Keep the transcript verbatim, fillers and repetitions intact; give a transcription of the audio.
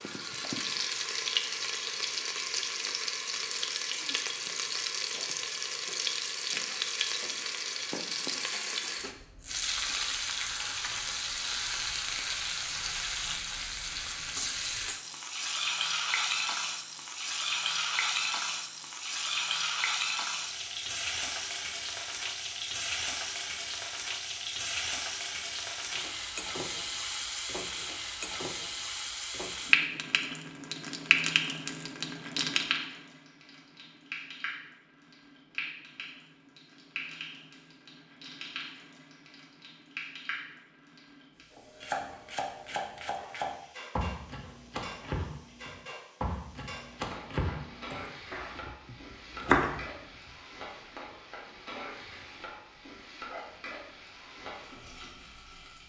(no speech)